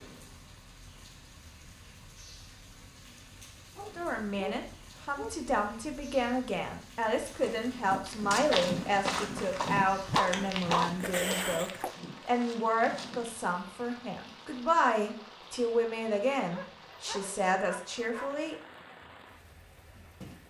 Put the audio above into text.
After a minute, Humpty Dumpty began again. Alice couldn't help smiling as she took out her memorandum book and worked the sum for him. "Goodbye, till we meet again," she said as cheerfully